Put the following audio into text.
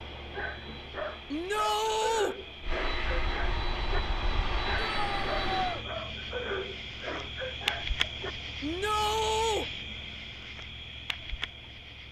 No! No!